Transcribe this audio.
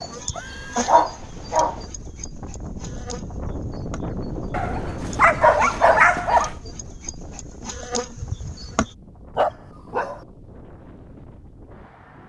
(no speech)